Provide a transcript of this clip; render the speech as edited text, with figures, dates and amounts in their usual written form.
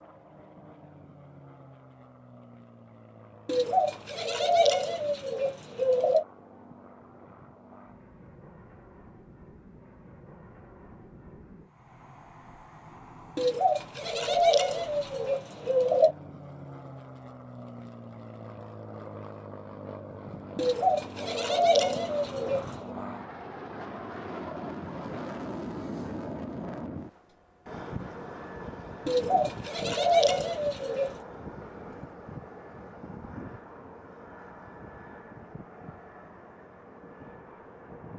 (no speech)